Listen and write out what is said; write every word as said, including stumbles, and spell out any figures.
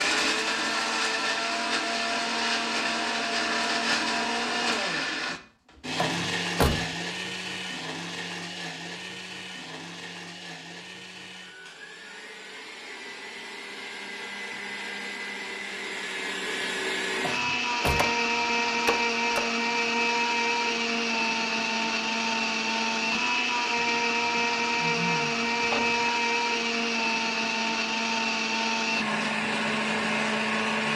(no speech)